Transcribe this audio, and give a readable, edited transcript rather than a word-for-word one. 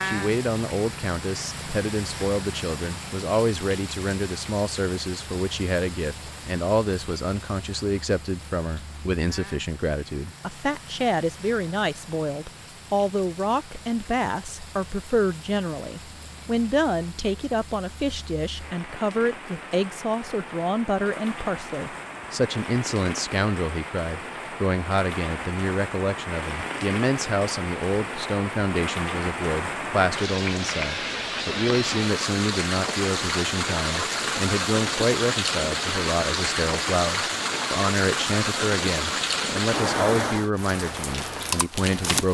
She waited on the old countess, petted and spoiled the children, was always ready to render the small services for which she had a gift, and all this was unconsciously accepted from her with insufficient gratitude. A fat shad is very nice boiled, although rock and bass are preferred generally. When done, take it up on a fish dish and cover it with egg sauce or drawn butter and parsley. Such an insolent scoundrel, he cried, growing hot again at the mere recollection of him. The immense house on the old stone foundations was of wood, plastered only inside. It really seemed that Sonia did not feel her position kind, and had grown quite reconciled to her lot as a sterile flower. To honor it chanteth her again, and let this always be a reminder to me, and he pointed to the broken